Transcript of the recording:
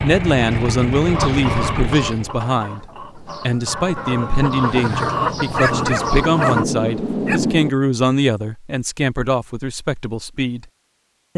Ned Land was unwilling to leave his provisions behind, and despite the impending danger, he clutched his pig on one side, his kangaroos on the other, and scampered off with respectable speed.